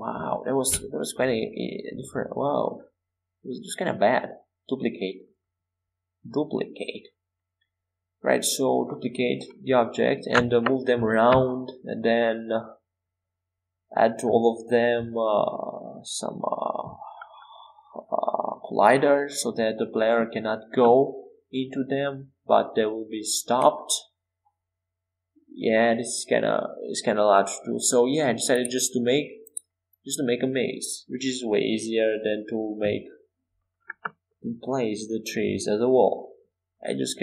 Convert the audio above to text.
Wow, that was quite a different. Wow, it was just kind of bad. Duplicate. Right, so duplicate the object and move them around, and then add to all of them some colliders so that the player cannot go into them, but they will be stopped. Yeah, this is kind of large to do. So yeah, I decided just to make a maze, which is way easier than to place the trees as a wall. I just